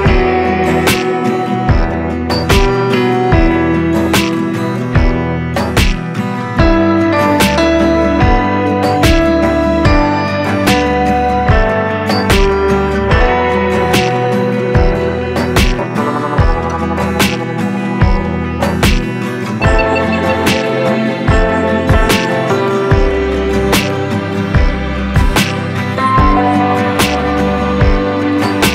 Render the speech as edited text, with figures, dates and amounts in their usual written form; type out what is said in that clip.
(no speech)